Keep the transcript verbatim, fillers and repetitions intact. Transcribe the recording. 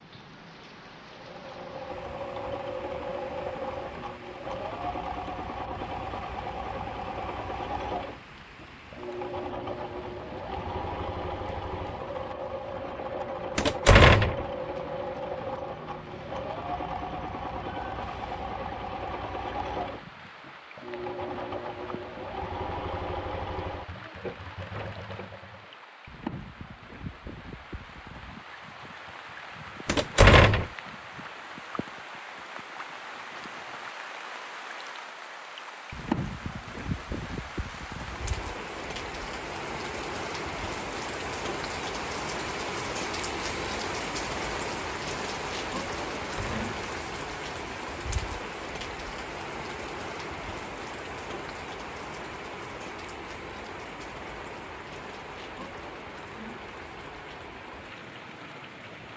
(no speech)